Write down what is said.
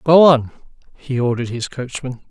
"Go on," he ordered his coachman.